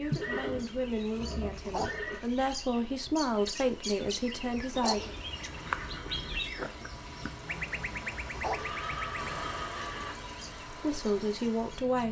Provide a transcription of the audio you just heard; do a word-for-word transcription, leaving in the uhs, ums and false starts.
Two men and women were looking at him, and therefore he smiled faintly as he turned his eyes. Whistled as he walked away.